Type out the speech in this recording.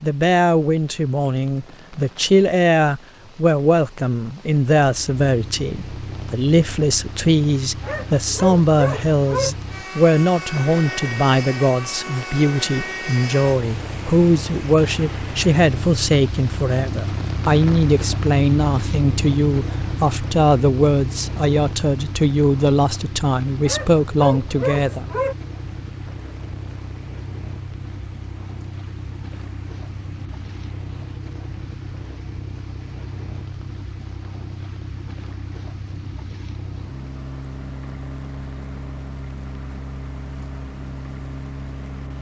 The bare wintry morning, the chill air, were welcome in their severity. The leafless trees, the sombre hills, were not haunted by the gods of beauty and joy, whose worship she had forsaken forever. I need explain nothing to you after the words I uttered to you the last time we spoke long together.